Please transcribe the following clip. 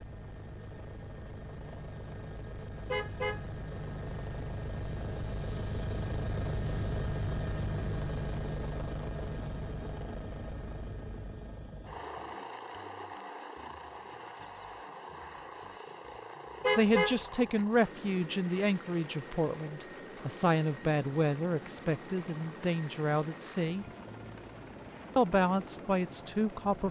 They had just taken refuge in the anchorage of Portland, a sign of bad weather expected and danger out at sea. Well balanced by its two copper